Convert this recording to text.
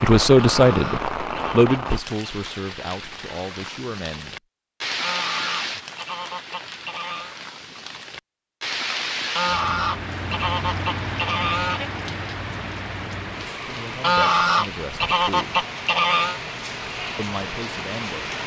It was so decided. Loaded pistols were served out to all the sure men. And the rest of the crew. From my place of ambush,